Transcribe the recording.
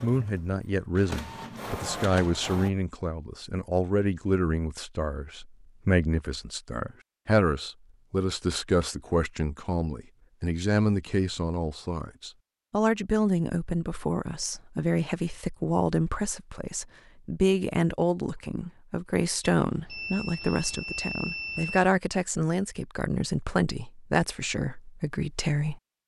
moon had not yet risen, but the sky was serene and cloudless, and already glittering with stars, magnificent stars. Hatteras, let us discuss the question calmly, and examine the case on all sides. A large building opened before us, a very heavy, thick-walled, impressive place, big and old-looking, of gray stone, not like the rest of the town. They've got architects and landscape gardeners in plenty, that's for sure, agreed Terry.